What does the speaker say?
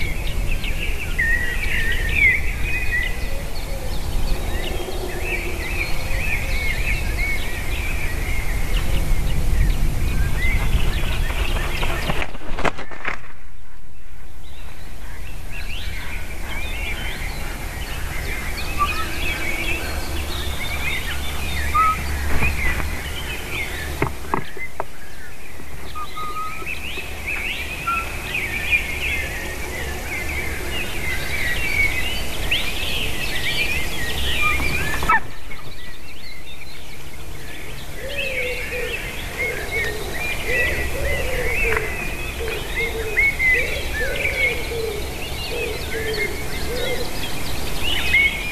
(no speech)